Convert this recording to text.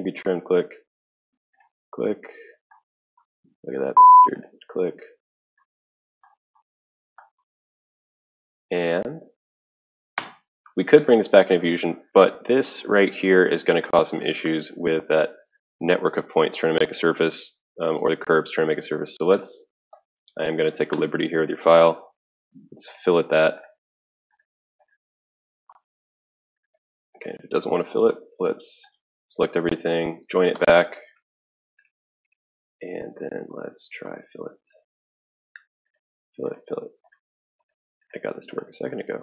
Maybe trim, click. Look at that bastard. Click. And we could bring this back into Fusion, but this right here is going to cause some issues with that network of points trying to make a surface, or the curves trying to make a surface. So I am going to take a liberty here with your file. Let's fillet that. Okay, if it doesn't want to fillet, let's select everything, join it back, and then let's try fillet. I got this to work a second ago.